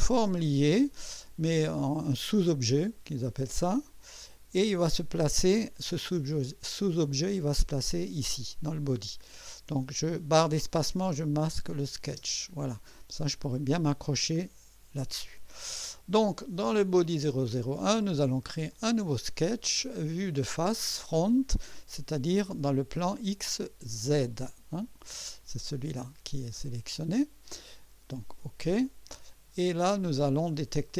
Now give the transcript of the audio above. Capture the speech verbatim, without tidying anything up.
forme liée, mais en sous-objet, qu'ils appellent ça, et il va se placer, ce sous-objet, il va se placer ici, dans le body. Donc, je barre d'espacement, je masque le sketch. Voilà, ça je pourrais bien m'accrocher là-dessus. Donc, dans le body zéro zéro un, nous allons créer un nouveau sketch, vue de face, front, c'est-à-dire dans le plan X Z. Hein. C'est celui-là qui est sélectionné. Donc, OK. Et là, nous allons détecter